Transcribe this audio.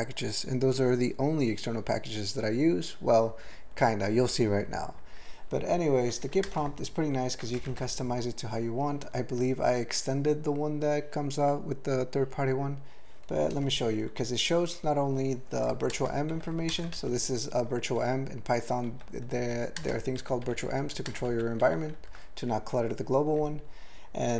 packages, and those are the only external packages that I use. Well, kinda, you'll see right now. But anyways, the Git prompt is pretty nice because you can customize it to how you want. I believe I extended the one that comes out with the third-party one, but let me show you, because it shows not only the virtual env information. So this is a virtual env in Python. There are things called virtual envs to control your environment, to not clutter the global one. And